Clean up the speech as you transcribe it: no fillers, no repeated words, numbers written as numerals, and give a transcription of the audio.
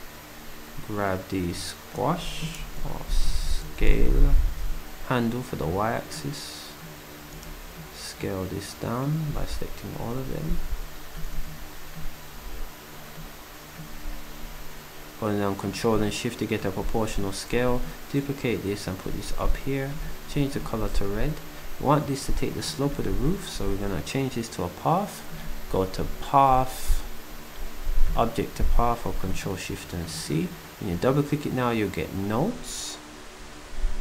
grab the squash or scale handle for the y-axis, scale this down by selecting all of them, holding down Control and Shift to get a proportional scale, duplicate this and put this up here, change the color to red. We want this to take the slope of the roof, so we're going to change this to a path, go to Path, Object to Path, or Control Shift and C. When you double click it now, you'll get notes.